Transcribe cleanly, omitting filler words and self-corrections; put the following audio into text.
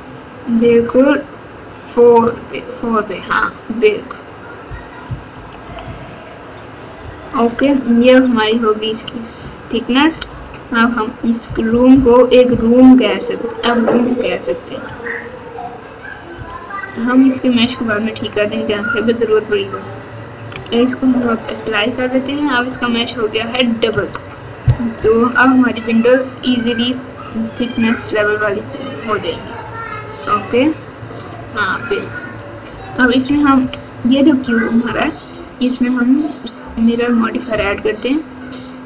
बिल्कुल 4 पे, हाँ बिग। ओके, ये हमारी होगी इसकी थिकनेस। अब हम इस रूम को एक रूम कह सकते हैं। हम इसके मैश को बाद में ठीक कर देंगे जहाँ से भी ज़रूरत पड़ी तो। इसको हम अब अप्लाई कर देते हैं। अब इसका मैश हो गया है डबल। तो अब हमारी विंडोज़ इजीली थिकनेस लेवल वाली हो जाएगी। ओके, हाँ फिर अब इसमें हम ये जो क्यूब हमारा है इसमें हम मिरर मॉडिफायर ऐड करते हैं।